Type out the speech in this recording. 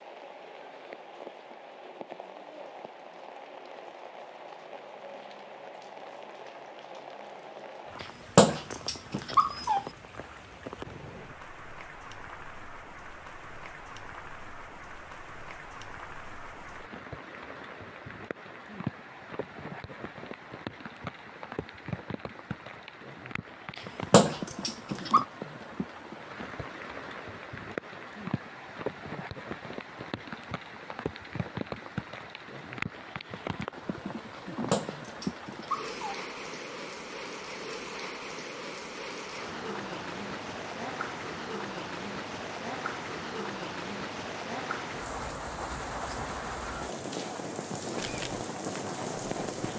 (no speech)